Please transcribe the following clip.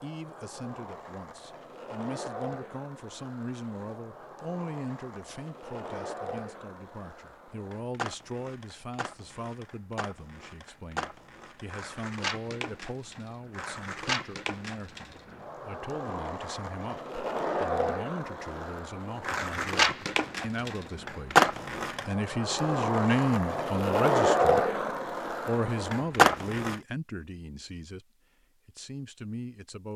Eve assented at once, and Mrs. Bundercombe, for some reason or other, only entered a faint protest against our departure. They were all destroyed as fast as father could buy them, she explained. He has found the boy a post now with some printer in America. I told the man to send him up, and in a moment or two there was a knock at my door. "Get out of this place, and if he sees your name on the register, or his mother, Lady Enterdean, sees it, it seems to me it's about